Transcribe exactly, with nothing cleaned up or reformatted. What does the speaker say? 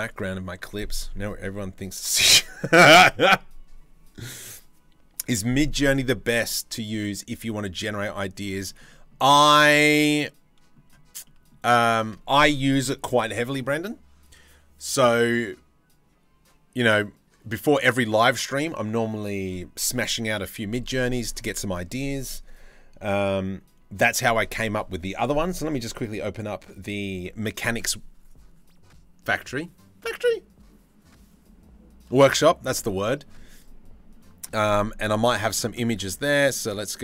background of my clips. Now everyone thinks is Midjourney the best to use if you want to generate ideas? I um I use it quite heavily, Brandon. So, you know, before every live stream, I'm normally smashing out a few Midjourneys to get some ideas. Um, that's how I came up with the other ones. So let me just quickly open up the mechanics factory. Factory? Workshop, that's the word. Um, and I might have some images there. So let's go.